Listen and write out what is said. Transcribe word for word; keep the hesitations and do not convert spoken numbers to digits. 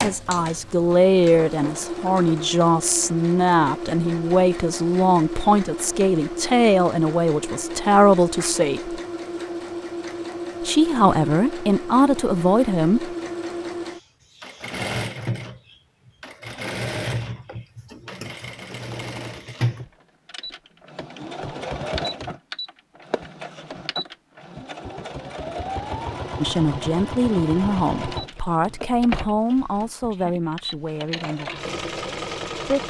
His eyes glared and his horny jaws snapped, and he waved his long, pointed, scaly tail in a way which was terrible to see. She, however, in order to avoid him, of gently leading her home. Part came home also very much wearied and